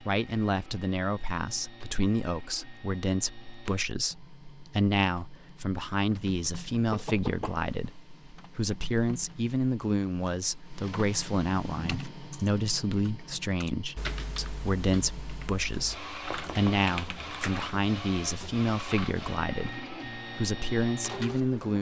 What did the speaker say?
Right and left of the narrow pass between the oaks were dense bushes, and now from behind these a female figure glided, whose appearance even in the gloom was, though graceful in outline, noticeably strange. Were dense bushes, and now from behind these a female figure glided, whose appearance even in the gloom